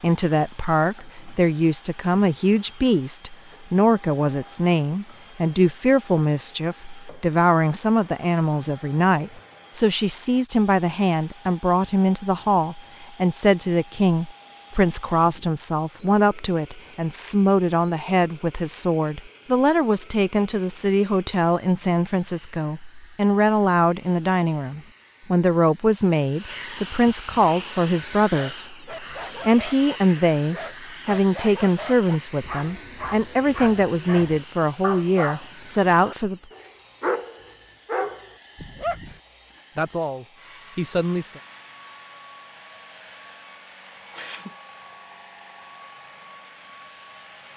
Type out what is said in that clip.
Into that park there used to come a huge beast, Norka was its name, and do fearful mischief, devouring some of the animals every night. So she seized him by the hand and brought him into the hall, and said to the king. Prince crossed himself, went up to it, and smote it on the head with his sword. The letter was taken to the City Hotel in San Francisco and read aloud in the dining room. When the rope was made, the prince called for his brothers, and he and they, having taken servants with them, and everything that was needed for a whole year, set out for the... That's all. He suddenly said...